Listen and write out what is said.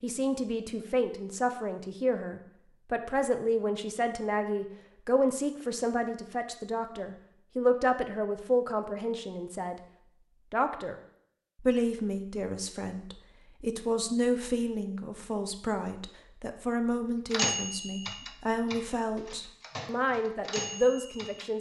He seemed to be too faint and suffering to hear her, but presently when she said to Maggie, "Go and seek for somebody to fetch the doctor," he looked up at her with full comprehension and said, "Doctor?" "Believe me, dearest friend, it was no feeling of false pride that for a moment influenced me. I only felt..." Mind that with those convictions